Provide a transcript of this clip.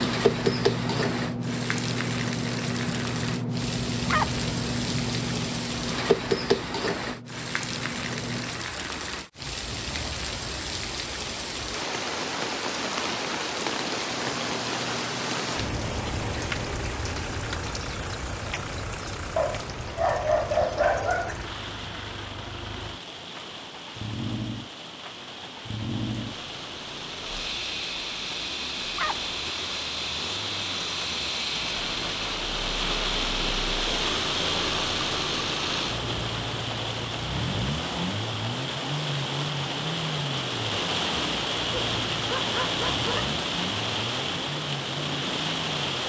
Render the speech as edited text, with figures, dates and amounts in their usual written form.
(no speech)